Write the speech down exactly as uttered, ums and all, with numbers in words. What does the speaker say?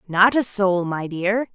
Not a soul, my dear.